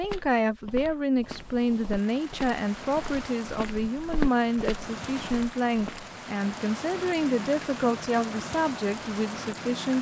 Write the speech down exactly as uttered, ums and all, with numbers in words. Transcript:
I think I have therein explained the nature and properties of the human mind at sufficient length, and considering the difficulty of the subject with sufficient